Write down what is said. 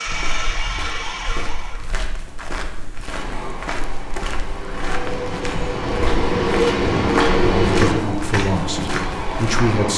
Velocity, which we had